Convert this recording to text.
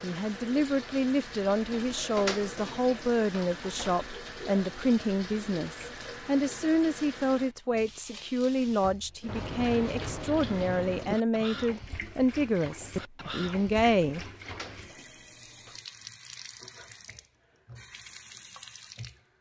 He had deliberately lifted onto his shoulders the whole burden of the shop and the printing business, and as soon as he felt its weight securely lodged, he became extraordinarily animated and vigorous, even gay.